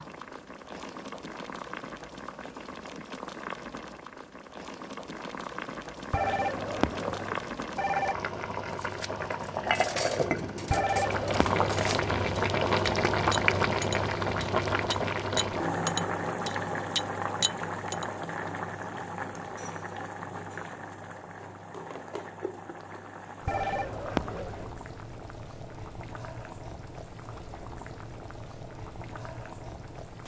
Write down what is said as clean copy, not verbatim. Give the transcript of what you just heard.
(no speech)